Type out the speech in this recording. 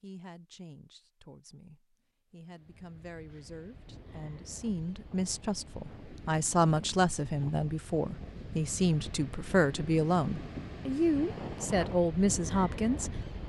He had changed towards me. He had become very reserved and seemed mistrustful. I saw much less of him than before. He seemed to prefer to be alone. "You," said old Mrs. Hopkins,